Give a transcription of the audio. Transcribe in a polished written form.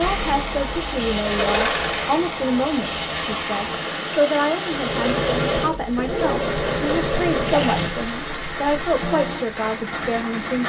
"Well past so quickly, you know, you are, almost in a moment," she said, "so that I only had time to get to papa and myself, and I have prayed so much for him, that I felt quite sure God would spare him and bring